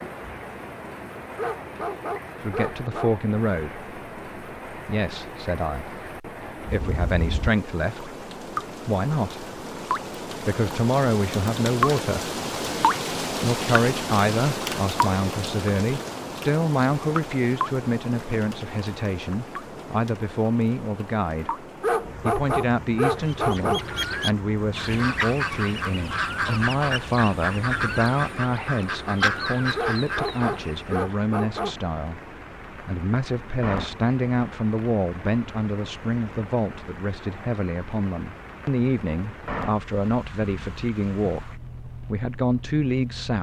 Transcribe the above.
We get to the fork in the road. Yes, said I. If we have any strength left. Why not? Because tomorrow we shall have no water. Nor courage either? Asked my uncle severely. Still, my uncle refused to admit an appearance of hesitation, either before me or the guide. He pointed out the eastern tunnel, and we were soon all three in it. A mile farther we had to bow our heads under corniced elliptic arches in the Romanesque style, and massive pillars standing out from the wall bent under the spring of the vault that rested heavily upon them. In the evening, after a not very fatiguing walk, we had gone 2 leagues south.